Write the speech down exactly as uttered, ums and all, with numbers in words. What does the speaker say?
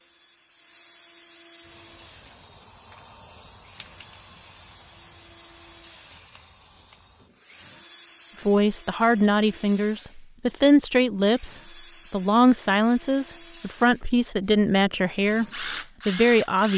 Voice, the hard knotty fingers, the thin straight lips, the long silences, the front piece that didn't match her hair, the very obvious